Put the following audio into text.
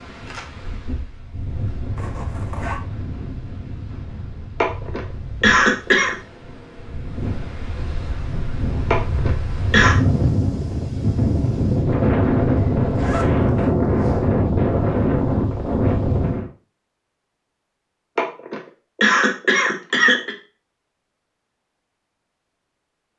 (no speech)